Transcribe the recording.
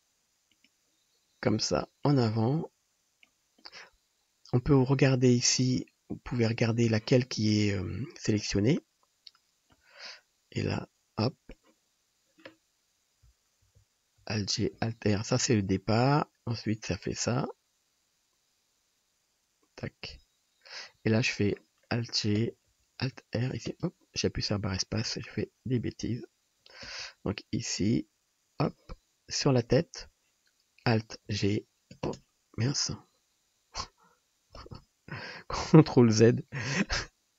comme ça en avant. On peut regarder ici, vous pouvez regarder laquelle qui est sélectionnée. Et là, hop, Alt-G, Alt-R, ça c'est le départ. Ensuite, ça fait ça. Tac. Et là, je fais Alt-G, Alt-R, ici, hop, j'appuie sur la barre espace, je fais des bêtises. Donc ici, hop, sur la tête, Alt-G, oh, mince. CTRL Z.